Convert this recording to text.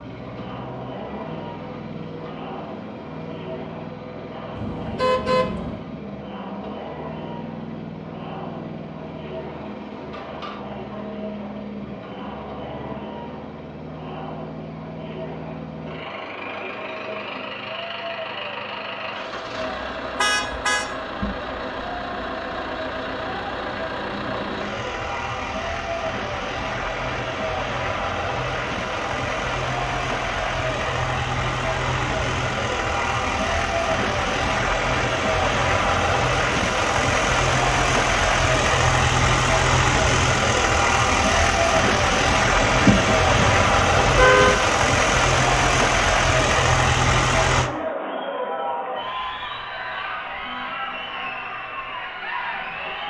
(no speech)